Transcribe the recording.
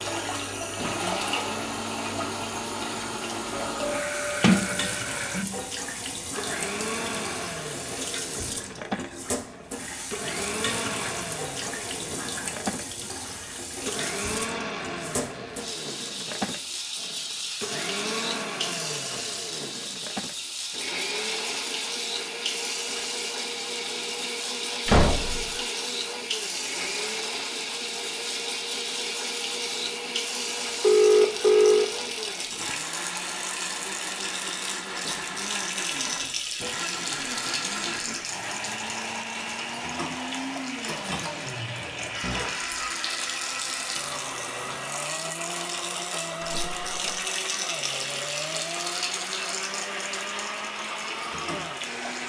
(no speech)